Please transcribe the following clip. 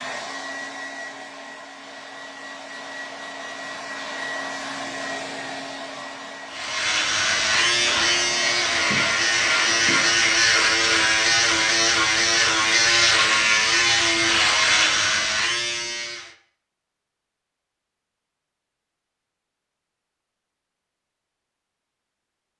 (no speech)